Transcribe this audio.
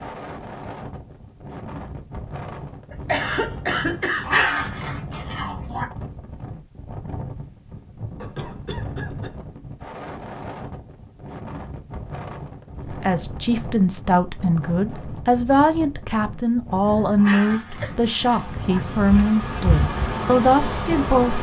As chieftain stout and good, as valiant captain all unmoved, the shock he firmly stood. So thus did both